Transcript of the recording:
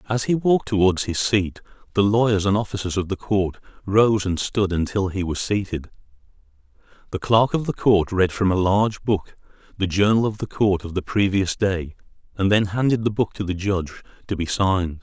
As he walked towards his seat, the lawyers and officers of the court rose and stood until he was seated. The clerk of the court read from a large book the journal of the court of the previous day, and then handed the book to the judge to be signed.